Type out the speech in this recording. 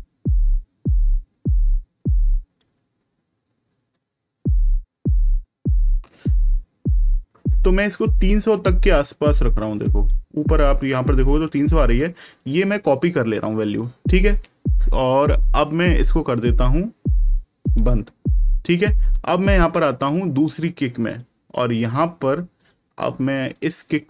तो मैं इसको 300 तक के आसपास रख रहा हूँ। देखो ऊपर आप यहाँ पर देखोगे तो 300 आ रही है, ये मैं कॉपी कर ले रहा हूँ वैल्यू, ठीक है। और अब मैं इसको कर देता हूँ बंद, ठीक है। अब मैं यहाँ पर आता हूँ दूसरी किक में, और यहाँ पर अब मैं इस किक